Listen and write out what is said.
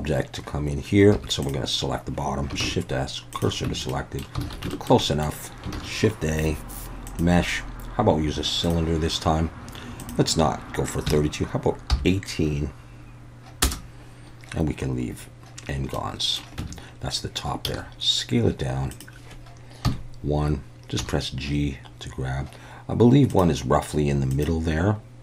object to come in here. So we're going to select the bottom, Shift S, cursor to selected, close enough, Shift A, mesh. How about we use a cylinder this time? Let's not go for 32. How about 18? And we can leave n-gons. That's the top there. Scale it down. 1. Just press G to grab. I believe 1 is roughly in the middle there.